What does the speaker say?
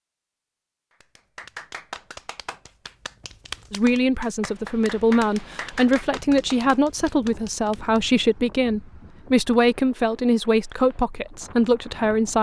Really in presence of the formidable man, and reflecting that she had not settled with herself how she should begin. Mr. Wakem felt in his waistcoat pockets and looked at her in silence.